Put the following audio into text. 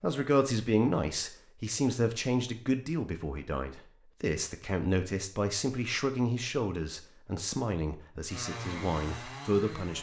As regards his being nice, he seems to have changed a good deal before he died. This the Count noticed by simply shrugging his shoulders and smiling as he sipped his wine, further punishment.